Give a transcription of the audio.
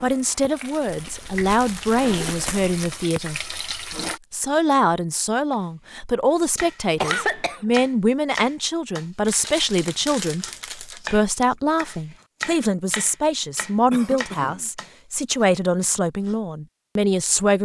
But instead of words, a loud braying was heard in the theatre. So loud and so long that all the spectators, men, women and children, but especially the children, burst out laughing. Cleveland was a spacious, modern-built house situated on a sloping lawn. Many a swagger